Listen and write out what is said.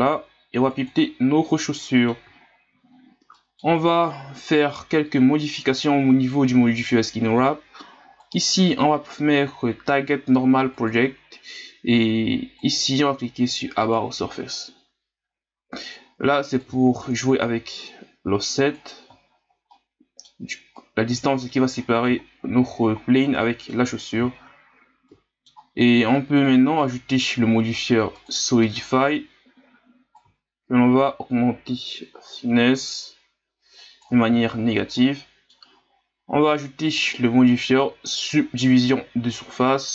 Voilà. Et on va pipeter notre chaussure. On va faire quelques modifications au niveau du modifier skin wrap. Ici, on va mettre target normal project. Et ici, on va cliquer sur about surface. Là, c'est pour jouer avec l'offset, la distance qui va séparer notre plane avec la chaussure. Et on peut maintenant ajouter le modifier solidify. Et on va augmenter la finesse de manière négative. On va ajouter le modifier subdivision de surface.